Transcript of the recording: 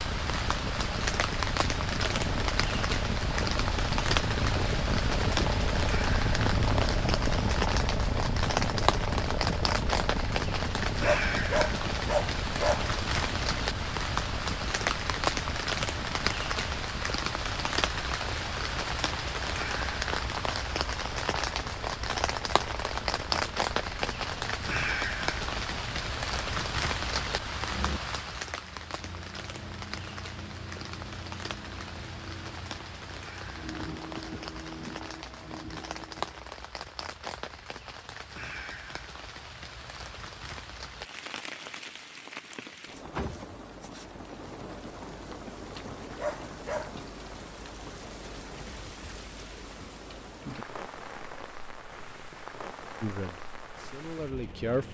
Even. Similarly careful